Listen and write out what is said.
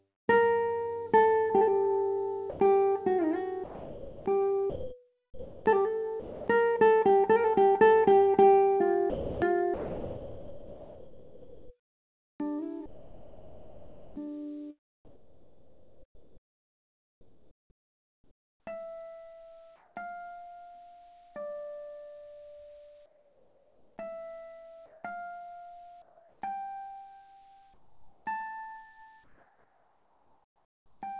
(no speech)